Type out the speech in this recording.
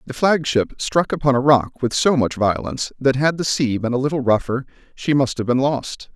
The flagship struck upon a rock with so much violence that had the sea been a little rougher, she must have been lost.